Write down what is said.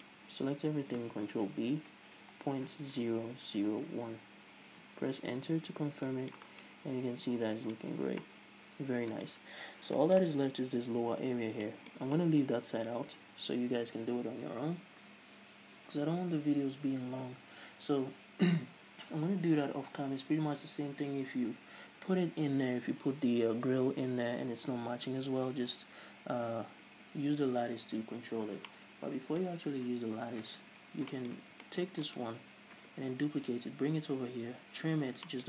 Select everything, Control B, 0.001. Press enter to confirm it, and you can see that it's looking great. Very nice. So all that is left is this lower area here. I'm going to leave that side out so you guys can do it on your own, because I don't want the videos being long. So I'm going to do that off camera. It's pretty much the same thing if you put it in there. If you put the grill in there and it's not matching as well, just use the lattice to control it. But before you actually use the lattice, you can take this one and then duplicate it, bring it over here, trim it, just